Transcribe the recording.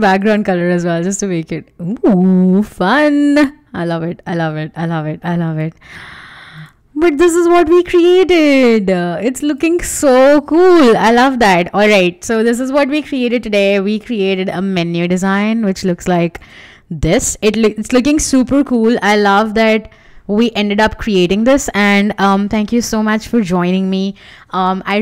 background color as well, just to make it fun. I love it. But this is what we created. It's looking so cool. I love that. All right, so this is what we created today. We created a menu design which looks like this. It's looking super cool. I love that we ended up creating this, and thank you so much for joining me. I